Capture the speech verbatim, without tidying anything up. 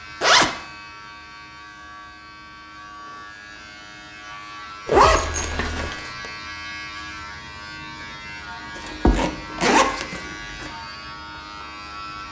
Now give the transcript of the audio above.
(no speech)